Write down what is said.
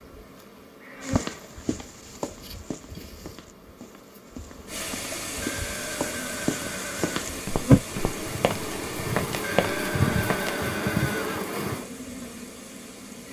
(no speech)